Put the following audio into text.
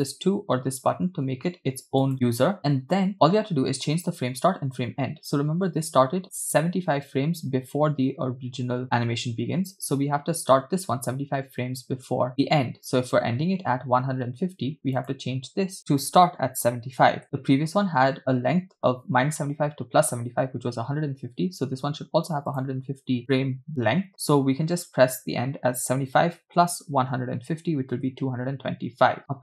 this 2 or this button to make it its own user. And then all we have to do is change the frame start and frame end. So remember, this started 75 frames before the original animation begins. So we have to start this one 75 frames before the end. So if we're ending it at 150, we have to change this to start at 75. The previous one had a length of -75 to +75, which was 150. So this one should also have 150 frame length. So we can just press the end as 75 plus 150, which will be 225.